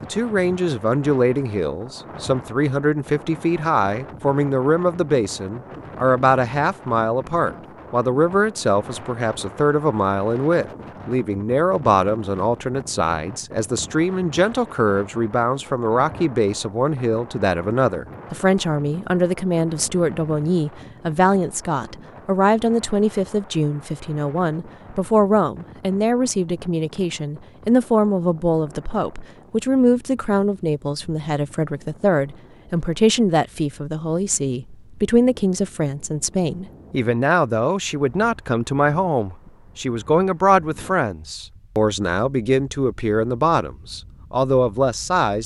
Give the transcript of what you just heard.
The two ranges of undulating hills, some 350 feet high, forming the rim of the basin, are about a half-mile apart, while the river itself is perhaps a third of a mile in width, leaving narrow bottoms on alternate sides as the stream in gentle curves rebounds from the rocky base of one hill to that of another. The French army, under the command of Stuart d'Aubigny, a valiant Scot, arrived on the 25th of June, 1501, before Rome, and there received a communication in the form of a bull of the Pope, which removed the crown of Naples from the head of Frederick III and partitioned that fief of the Holy See between the kings of France and Spain. Even now, though, she would not come to my home. She was going abroad with friends. Moors now begin to appear in the bottoms, although of less size